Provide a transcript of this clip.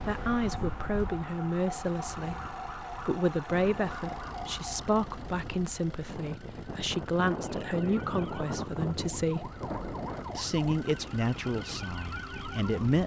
Their eyes were probing her mercilessly, but with a brave effort she sparkled back in sympathy as she glanced at her new conquest for them to see. Singing its natural song, and it meant